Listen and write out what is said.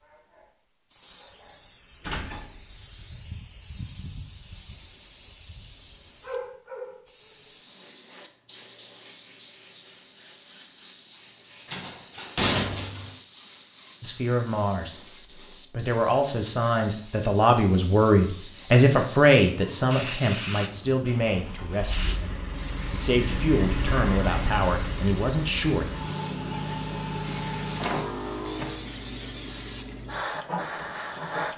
Sphere of Mars. But there were also signs that the lobby was worried, as if afraid that some attempt might still be made to rescue him. It saved fuel to turn without power, and he wasn't sure.